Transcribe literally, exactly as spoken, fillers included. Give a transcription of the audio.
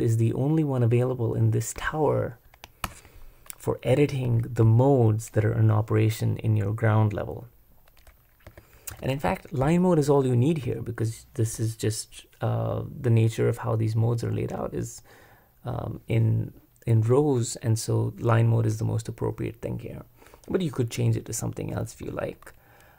is the only one available in this tower for editing the modes that are in operation in your ground level. And in fact, line mode is all you need here, because this is just uh, the nature of how these modes are laid out is um, in in rows, and so line mode is the most appropriate thing here. But you could change it to something else if you like.